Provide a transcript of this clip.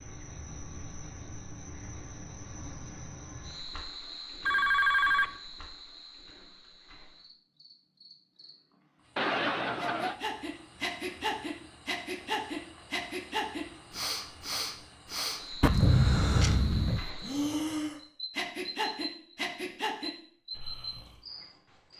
(no speech)